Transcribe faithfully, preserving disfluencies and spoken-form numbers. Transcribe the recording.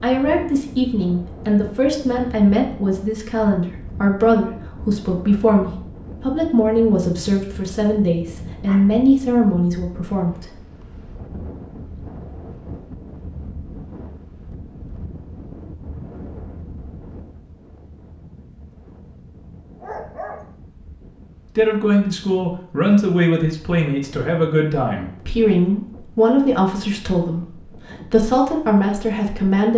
I arrived this evening, and the first man I met was this Calendar, our brother, who spoke before me. Public mourning was observed for seven days, and many ceremonies were performed. Instead of going to school, runs away with his playmates to have a good time. Peering, one of the officers told them, "The Sultan our master hath commanded